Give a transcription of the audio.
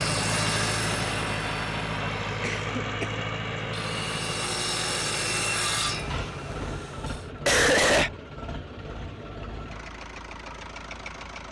(no speech)